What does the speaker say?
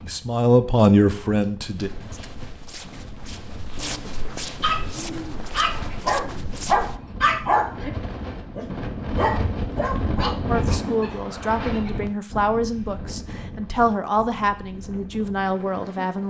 Smile upon your friend today. One of the schoolgirls, dropping in to bring her flowers and books, and tell her all the happenings in the juvenile world of Avonlea.